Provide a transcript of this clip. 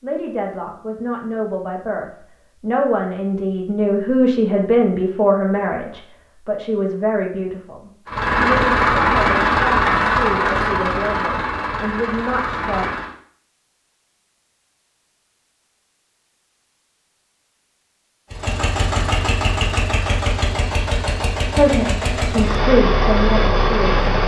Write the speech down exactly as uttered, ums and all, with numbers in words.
Lady Dedlock was not noble by birth. No one, indeed, knew who she had been before her marriage, but she was very beautiful. She was as she was lovely, and was much thought protest and free from